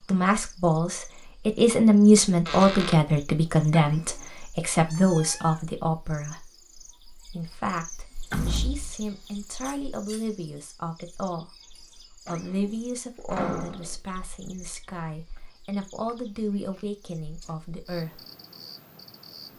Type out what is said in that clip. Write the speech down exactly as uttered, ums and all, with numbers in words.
To mask balls, it is an amusement altogether to be condemned, except those of the opera. In fact, she seemed entirely oblivious of it all, oblivious of all that was passing in the sky and of all the dewy awakening of the earth.